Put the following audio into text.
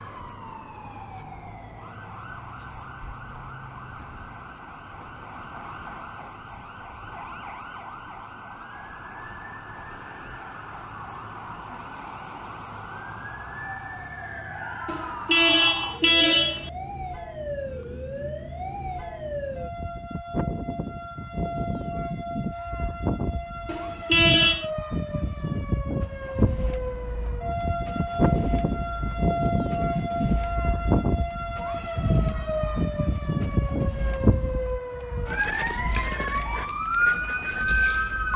(no speech)